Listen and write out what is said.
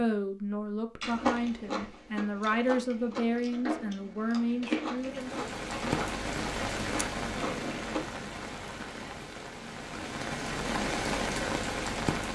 rode nor looked behind him, and the riders of the bearings and the worm-mange grew them.